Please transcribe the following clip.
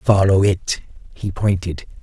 "Follow it," he pointed.